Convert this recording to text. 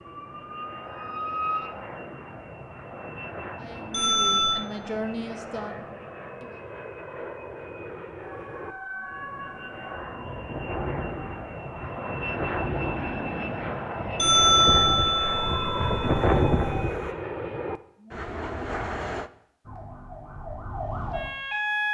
I am weary and my journey is done.